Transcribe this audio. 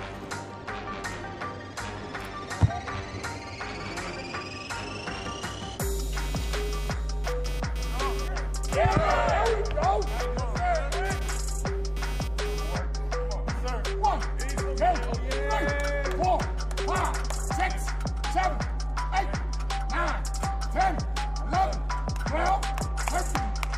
(no speech)